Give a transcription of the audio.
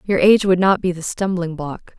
Your age would not be the stumbling block.